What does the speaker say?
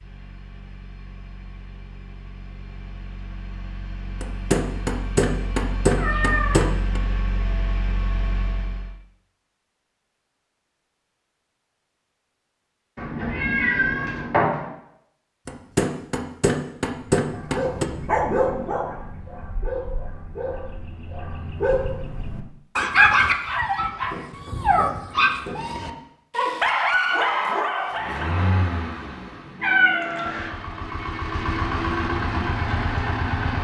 (no speech)